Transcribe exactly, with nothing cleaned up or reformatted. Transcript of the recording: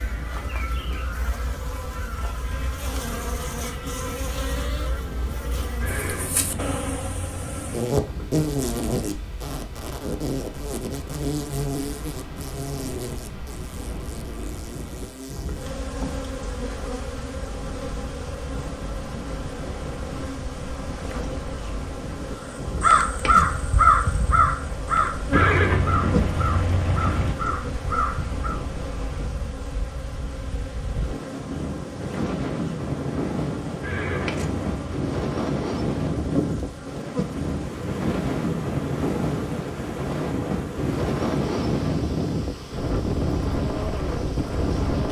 (no speech)